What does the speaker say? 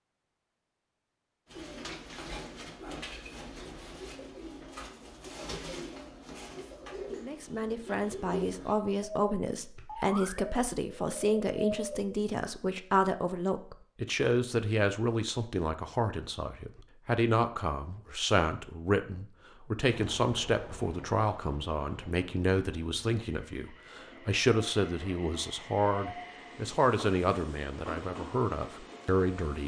Makes many friends by his obvious openness and his capacity for seeing the interesting details which others overlook. It shows that he has really something like a heart inside him. Had he not come, or sent, or written, or taken some step before the trial comes on to make you know that he was thinking of you, I should have said that he was as hard as any other man that I've ever heard of. Very dirty.